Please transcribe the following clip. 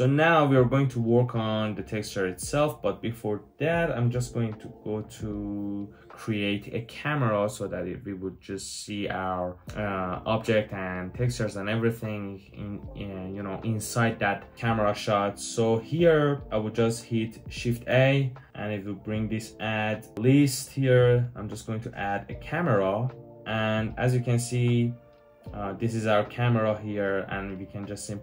So now we are going to work on the texture itself, but before that, I'm just going to go to create a camera so that we would just see our object and textures and everything inside that camera shot. So here I would just hit Shift A, and it will bring this add list here. I'm just going to add a camera, and as you can see, this is our camera here, and we can just simply